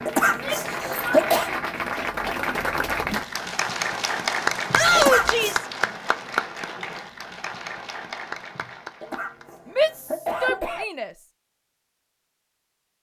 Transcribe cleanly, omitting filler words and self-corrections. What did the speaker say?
jeez! Mr. Penis!